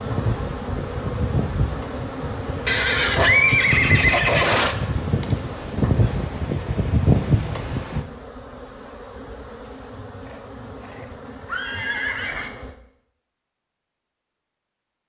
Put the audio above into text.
(no speech)